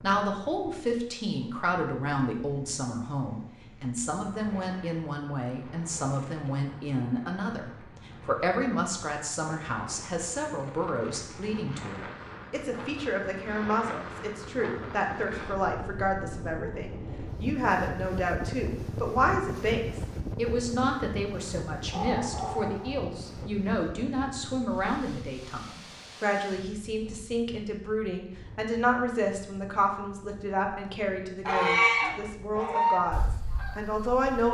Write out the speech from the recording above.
Now the whole 15 crowded around the old summer home, and some of them went in one way and some of them went in another. For every muskrat's summer house has several burrows leading to it. It's a feature of the Karamazovs, it's true, that thirst for life regardless of everything. You have it no doubt too, but why is it base? It was not that they were so much missed, for the eels, you know, do not swim around in the daytime. Gradually he seemed to sink into brooding, and did not resist when the coffin was lifted up and carried to the grave, to this world of gods. And although I know